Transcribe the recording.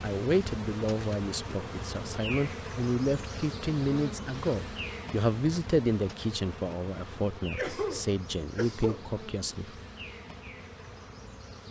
I waited below while you spoke with Sir Simon, and you left 15 minutes ago. You have visited in the kitchen for over a fortnight, said Jane, weeping copiously.